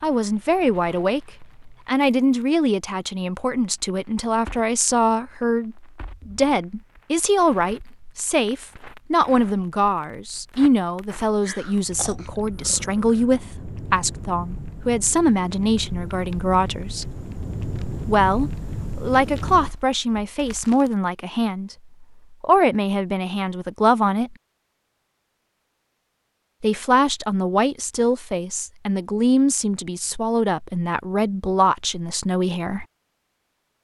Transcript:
I wasn't very wide awake, and I didn't really attach any importance to it until after I saw her dead. Is he all right? Safe? Not one of them gars. You know, the fellows that use a silk cord to strangle you with? Asked Thong, who had some imagination regarding garroters. Well, like a cloth brushing my face more than like a hand. Or it may have been a hand with a glove on it. They flashed on the white, still face, and the gleams seemed to be swallowed up in that red blotch in the snowy hair.